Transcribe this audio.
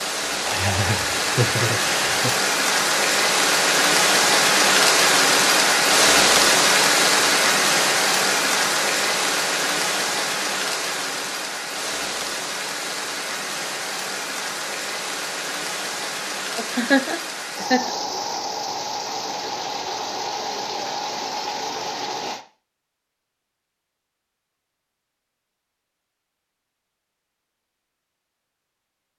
(no speech)